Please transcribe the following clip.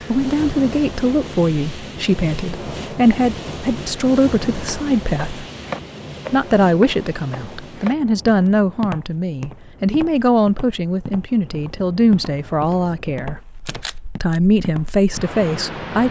I went down to the gate to look for you," she panted, "and had strolled over to the side path. Not that I wish it to come out. The man has done no harm to me, and he may go on poaching with impunity till doomsday for all I care. Time meet him face to face,